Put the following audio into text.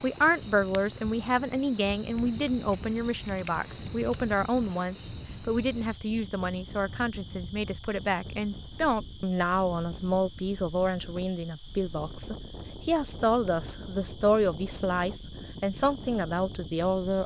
We aren't burglars, and we haven't any gang, and we didn't open your missionary box. We opened our own once, but we didn't have to use the money, so our consciences made us put it back, and don't. Now on a small piece of orange rind in a pillbox, he has told us the story of his life, and something about the order